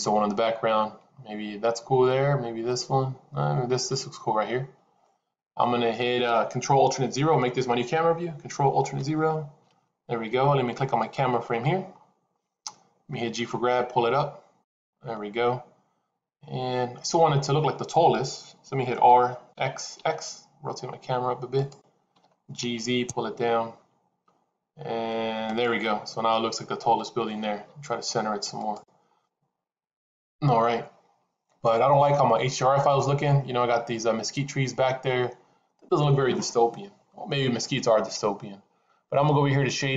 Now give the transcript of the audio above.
someone in the background. Maybe that's cool there. Maybe this one. This looks cool right here. I'm gonna hit Control Alternate 0. Make this my new camera view. Control Alternate 0. There we go. Let me click on my camera frame here. Let me hit G for grab. Pull it up. There we go. And I still want it to look like the tallest. So let me hit R, X, X. Rotate my camera up a bit. GZ. Pull it down. And there we go. So now it looks like the tallest building there. Try to center it some more. All right. But I don't like how my HDRI file is looking. You know, I got these mesquite trees back there. It doesn't look very dystopian. Well, maybe mesquites are dystopian. But I'm going to go over here to shade.